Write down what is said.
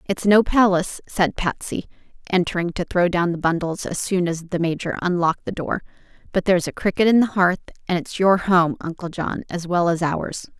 "It's no palace," said Patsy, entering to throw down the bundles as soon as the Major unlocked the door. "But there's a cricket in the hearth, and it's your home, Uncle John, as well as ours."